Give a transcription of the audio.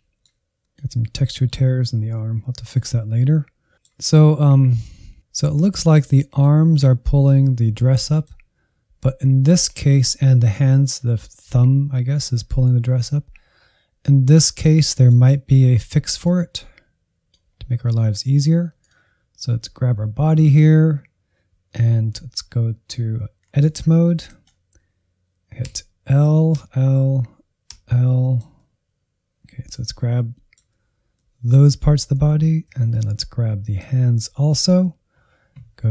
Got some texture tears in the arm. I'll have to fix that later. So it looks like the arms are pulling the dress up, but in this case, and the hands, the thumb, I guess, is pulling the dress up. In this case, there might be a fix for it to make our lives easier. So let's grab our body here and let's go to edit mode. Hit L, L, L. Okay, so let's grab those parts of the body, and then let's grab the hands also.